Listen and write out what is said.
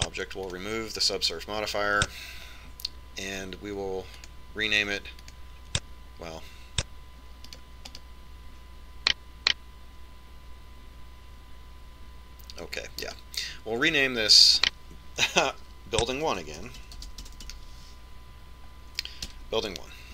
Object will remove the subsurf modifier, and we will rename it, well, okay, yeah. We'll rename this Building 1 again. Building 1.